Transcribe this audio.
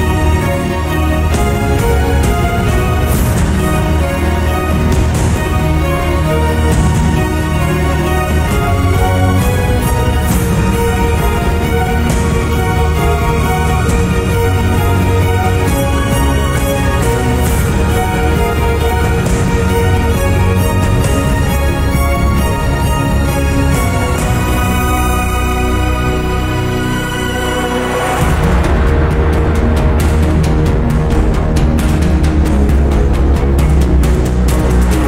(no speech)